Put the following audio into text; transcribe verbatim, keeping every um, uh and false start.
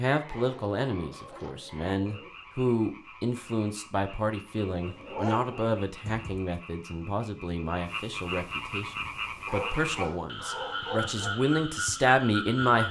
have political enemies, of course, men who, influenced by party feeling, are not above attacking methods and possibly my official reputation, but personal ones, wretches willing to stab me in my